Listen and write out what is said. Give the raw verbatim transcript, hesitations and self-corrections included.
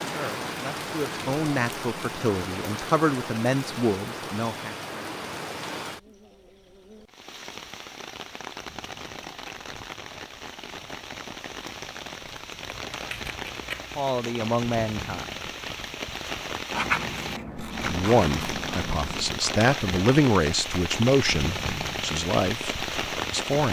Earth, left to its own natural fertility and covered with immense wolves, no hatchery. Quality among mankind. One hypothesis, that of a living race to which motion, which is life, is foreign.